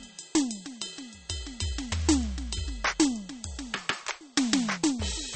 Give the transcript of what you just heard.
(no speech)